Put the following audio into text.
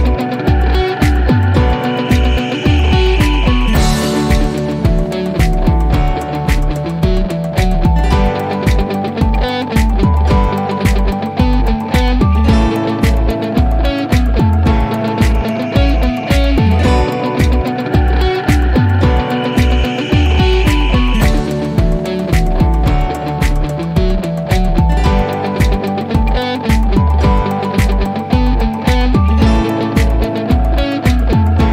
(no speech)